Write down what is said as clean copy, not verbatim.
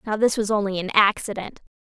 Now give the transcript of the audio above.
Now, this was only an accident.